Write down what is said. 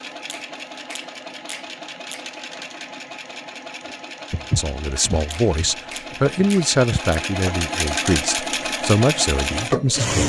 It's all with a small voice, but inward satisfaction every increased, so much so indeed that Mrs.